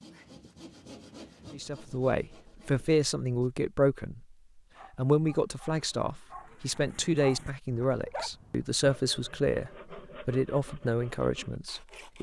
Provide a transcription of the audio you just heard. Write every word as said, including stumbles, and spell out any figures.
Stuff of the way for fear something would get broken, and when we got to Flagstaff he spent two days packing the relics. The surface was clear, but it offered no encouragement.